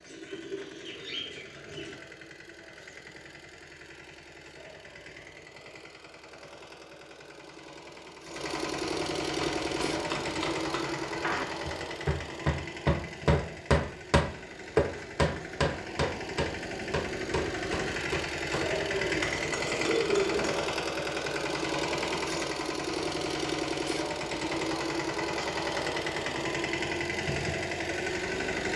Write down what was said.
(no speech)